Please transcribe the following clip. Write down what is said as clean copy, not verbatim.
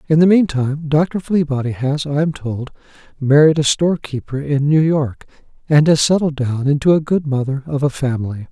In the meantime, Dr. Fleabody has, I am told, married a storekeeper in New York, and has settled down into a good mother of a family.